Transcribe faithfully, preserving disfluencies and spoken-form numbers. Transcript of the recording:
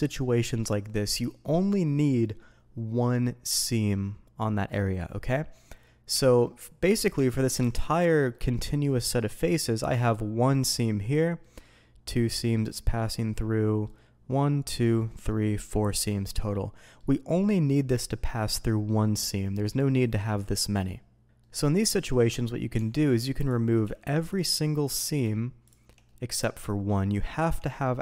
situations like this, you only need one seam on that area, okay? So basically for this entire continuous set of faces, I have one seam here, two seams it's passing through, one, two, three, four seams total. We only need this to pass through one seam. There's no need to have this many. So in these situations, what you can do is you can remove every single seam except for one. You have to have